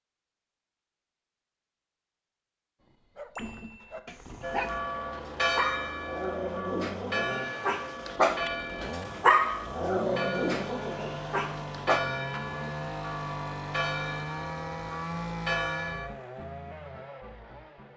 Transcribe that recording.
(no speech)